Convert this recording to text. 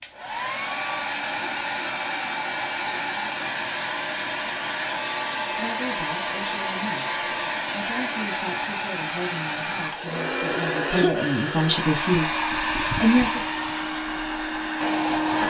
Fungible foods, and yet